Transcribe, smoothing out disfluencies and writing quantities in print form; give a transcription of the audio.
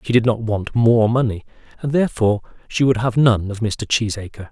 He did not want more money, and therefore she would have none of Mr. Cheesacre.